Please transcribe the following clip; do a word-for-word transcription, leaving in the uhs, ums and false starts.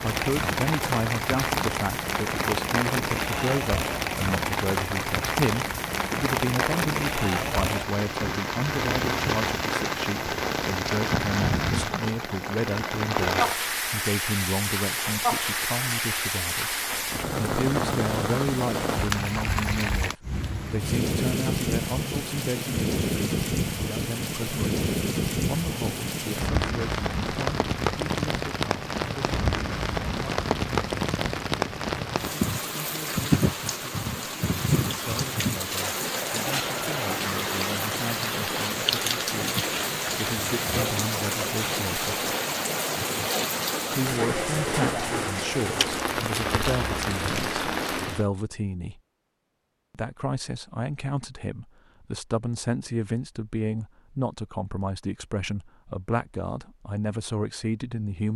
I could at any time have doubted the fact that it was he who touched Grover, and not the Grover who touched him, it would have been abundantly proved by his way of taking undivided charge of the sick sheep when the Grover came out smeared with red ochre and blood, and gave him wrong directions which he calmly disregarded. And the periods they are very like the women among whom we live. They seem to turn out of their unwholesome beds and intimacies without any preparation. On the whole, the association confined to the duty of the heart. He wore a fur cap and shorts, and was of the velveteenies, velveteeny. At that crisis I encountered him, the stubborn sense he evinced of being, not to compromise the expression, a blackguard I never saw exceeded in the human